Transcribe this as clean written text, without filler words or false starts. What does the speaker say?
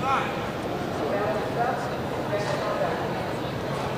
(no speech)